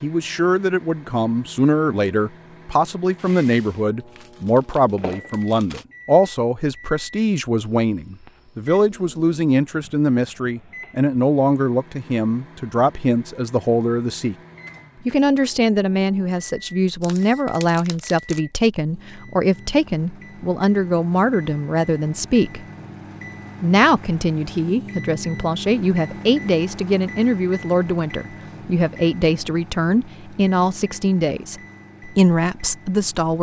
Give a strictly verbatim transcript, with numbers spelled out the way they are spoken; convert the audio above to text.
He was sure that it would come sooner or later, possibly from the neighborhood, more probably from London. Also, his prestige was waning. The village was losing interest in the mystery, and it no longer looked to him to drop hints as the holder of the secret. You can understand that a man who has such views will never allow himself to be taken, or if taken, will undergo martyrdom rather than speak. Now, continued he, addressing Planchet, you have eight days to get an interview with Lord de Winter. You have eight days to return, in all sixteen days. In wraps, the stalwart